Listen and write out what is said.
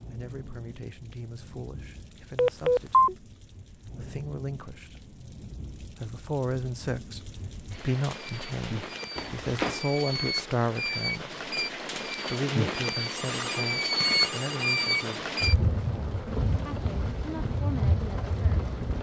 and every permutation deem as foolish, if in the substitute, the thing relinquished, as the 4 is in 6, be not contained. He says the soul unto its star returns, believing it to have been settled thence, and every nature gives a form. Captain, you cannot form an idea of the earth.